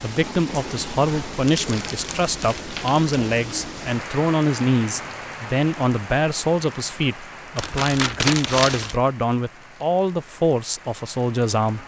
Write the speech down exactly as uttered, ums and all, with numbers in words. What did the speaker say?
The victim of this horrible punishment is trussed up, arms and legs, and thrown on his knees. Then on the bare soles of his feet, a plain green rod is brought down with all the force of a soldier's arm.